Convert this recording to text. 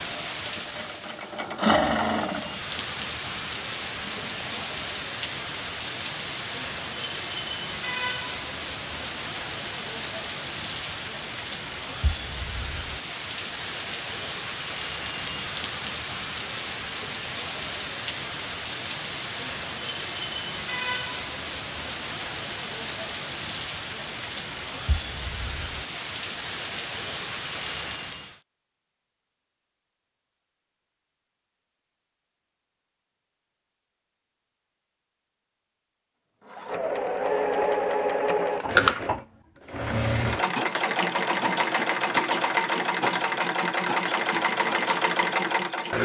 (no speech)